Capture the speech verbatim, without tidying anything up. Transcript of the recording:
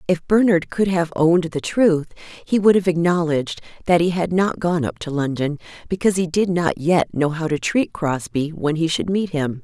If Bernard could have owned the truth, he would have acknowledged that he had not gone up to London because he did not yet know how to treat Crosbie when he should meet him.